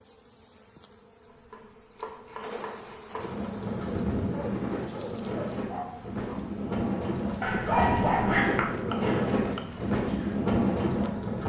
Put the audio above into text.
(no speech)